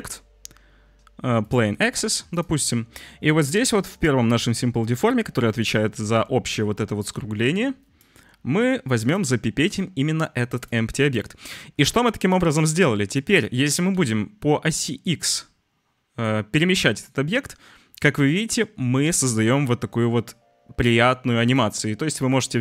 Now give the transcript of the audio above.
Plane Axis, допустим. И вот здесь вот в первом нашем Simple Deform, который отвечает за общее вот это вот скругление, мы возьмем, запипетим именно этот empty объект. И что мы таким образом сделали? Теперь, если мы будем по оси X перемещать этот объект, как вы видите, мы создаем вот такую вот приятную анимацию. То есть вы можете